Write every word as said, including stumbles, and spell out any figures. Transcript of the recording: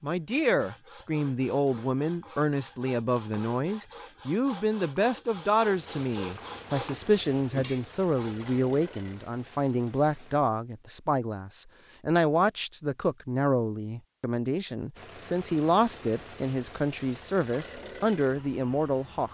"My dear," screamed the old woman, earnestly, above the noise, "you've been the best of daughters to me." My suspicions had been thoroughly reawakened on finding Black Dog at the spyglass, and I watched the cook narrowly. Recommendation, since he lost it in his country's service under the immortal Hoch.